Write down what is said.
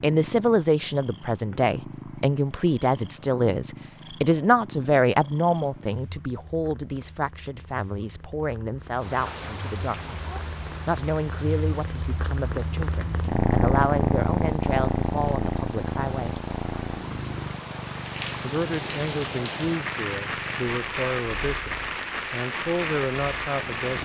In the civilization of the present day, incomplete as it still is, it is not a very abnormal thing to behold these fractured families pouring themselves out into the darkness, not knowing clearly what has become of their children, and allowing their own entrails to fall on the public highway. Converted Anglican Jews there who require a bishop. I'm told there are not half a dozen